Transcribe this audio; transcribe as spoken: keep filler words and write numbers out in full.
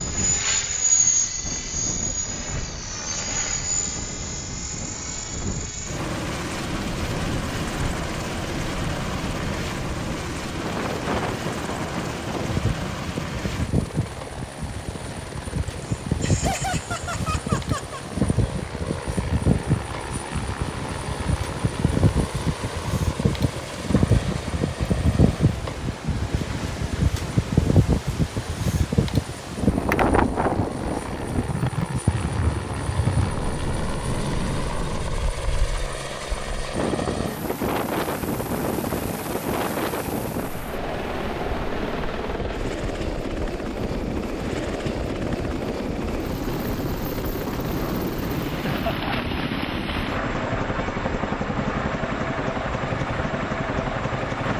(no speech)